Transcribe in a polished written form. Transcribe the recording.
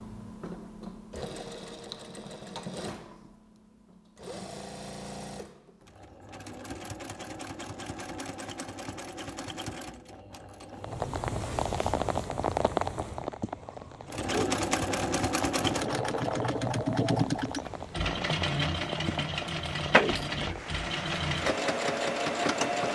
(no speech)